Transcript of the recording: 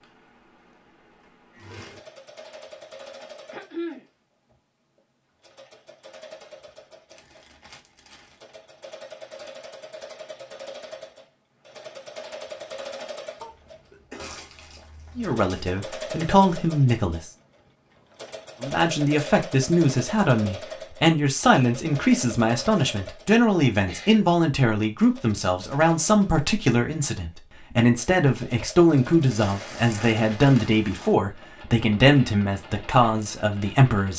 Your relative, and call him Nicholas. Imagine the effect this news has had on me, and your silence increases my astonishment. General events involuntarily group themselves around some particular incident, and instead of extolling Kutuzov as they had done the day before, they condemned him as the cause of the Emperor's